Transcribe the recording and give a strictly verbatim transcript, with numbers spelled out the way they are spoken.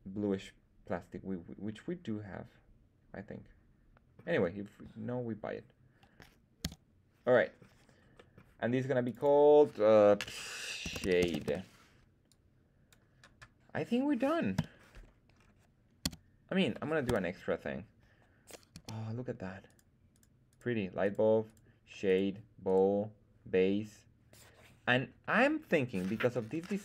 bluish plastic, we, which we do have, I think. Anyway, if we know, we buy it. All right. And these are going to be called uh, shade. I think we're done. I mean, I'm going to do an extra thing. Oh, look at that. Pretty. Light bulb, shade, bowl, base. And I'm thinking, because of this